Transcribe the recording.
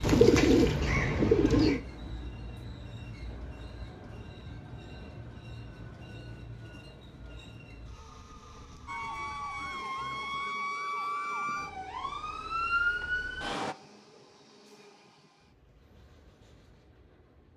(no speech)